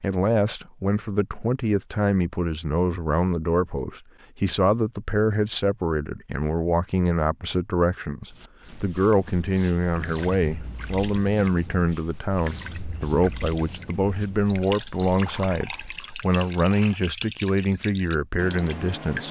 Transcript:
And last, when for the 20th time he put his nose around the doorpost, he saw that the pair had separated and were walking in opposite directions, the girl continuing on her way, while the man returned to the town, the rope by which the boat had been warped alongside, when a running, gesticulating figure appeared in the distance,